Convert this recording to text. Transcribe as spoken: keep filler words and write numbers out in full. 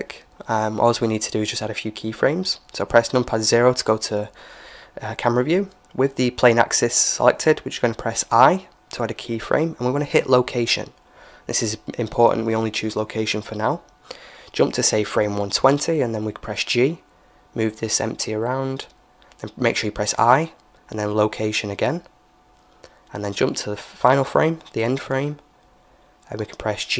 Um, all we need to do is just add a few keyframes. So press numpad zero to go to uh, camera view. With the plane axis selected, we're just going to press I to add a keyframe, and we want to hit location. This is important, we only choose location for now. Jump to say frame one twenty, and then we can press G, move this empty around, then make sure you press I, and then location again. And then jump to the final frame, the end frame, and we can press G